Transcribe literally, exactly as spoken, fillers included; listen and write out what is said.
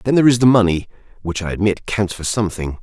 Then there is the money, which I admit counts for something.